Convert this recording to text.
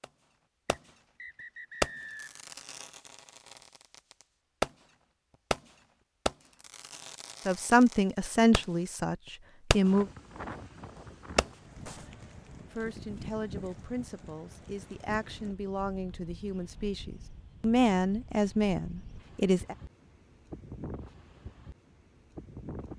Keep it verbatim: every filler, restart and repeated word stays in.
Of something essentially such, he moved. First intelligible principles is the action belonging to the human species. Man as man. It is